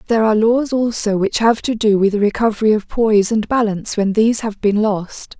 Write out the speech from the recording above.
There are laws also which have to do with the recovery of poise and balance when these have been lost.